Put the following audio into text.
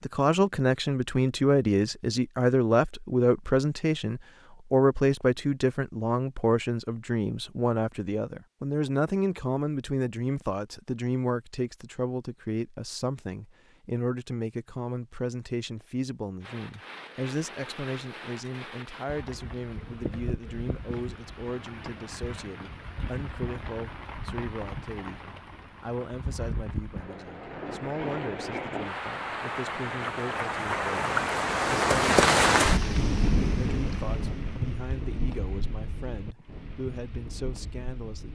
The causal connection between two ideas is either left without presentation or replaced by two different long portions of dreams, one after the other. When there is nothing in common between the dream thoughts, the dream work takes the trouble to create a something in order to make a common presentation feasible in the dream. As this explanation is in entire disagreement with the view that the dream owes its origin to dissociated, uncritical cerebral activity, I will emphasize my view by an example. Small wonder, says the dream thought, if this proving critical to the dream thoughts behind the ego was my friend, who had been so scandalously